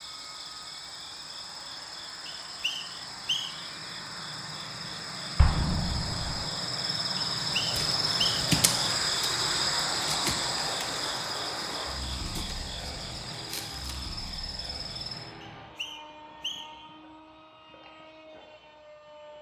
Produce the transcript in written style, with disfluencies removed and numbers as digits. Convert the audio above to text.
(no speech)